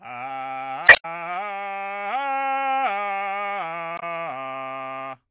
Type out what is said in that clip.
(no speech)